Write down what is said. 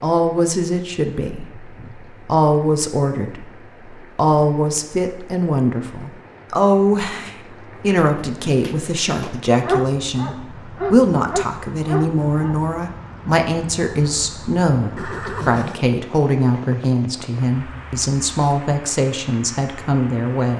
All was as it should be. All was ordered. All was fit and wonderful. "Oh," interrupted Kate with a sharp ejaculation. "We'll not talk of it any more, Nora." "My answer is no," cried Kate, holding out her hands to him. And small vexations had come their way.